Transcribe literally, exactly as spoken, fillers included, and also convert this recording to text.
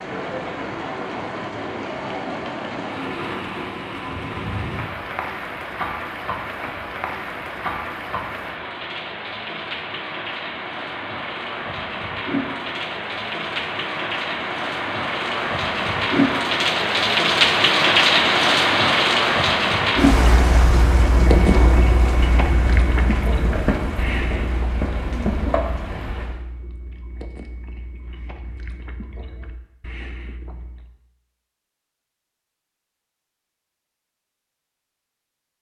(no speech)